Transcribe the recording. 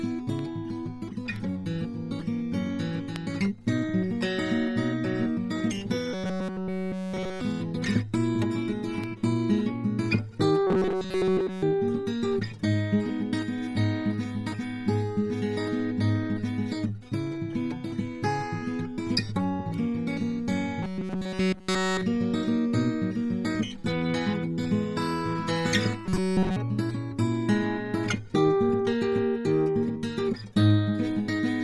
(no speech)